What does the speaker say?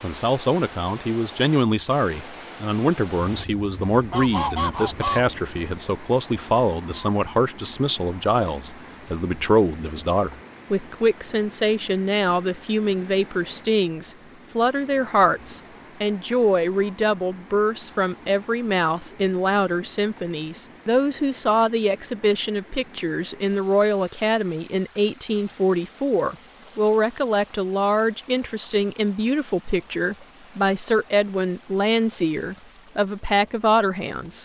On South's own account, he was genuinely sorry, and on Winterbourne's he was the more grieved in that this catastrophe had so closely followed the somewhat harsh dismissal of Giles as the betrothed of his daughter. With quick sensation now the fuming vapor stings, flutter their hearts, and joy redoubled bursts from every mouth in louder symphonies. Those who saw the exhibition of pictures in the Royal Academy in 1844 will recollect a large, interesting, and beautiful picture by Sir Edwin Landseer of a pack of otter hounds.